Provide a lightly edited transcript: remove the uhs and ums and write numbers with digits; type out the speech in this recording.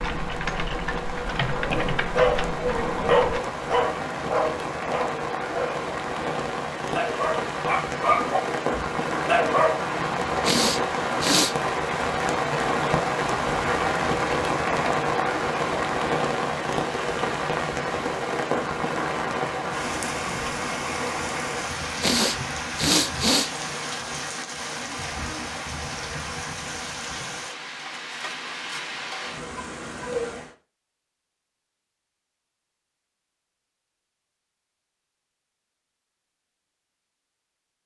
(no speech)